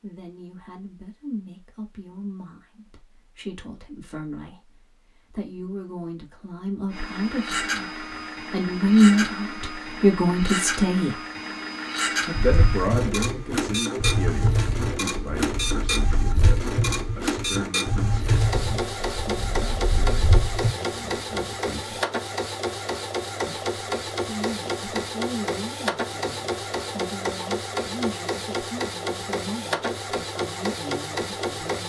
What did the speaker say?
"Then you had better make up your mind," she told him firmly, "that you were going to climb up out of school, and when you're out, you're going to stay." I bet a broad girl gets into the feeling by the person a stern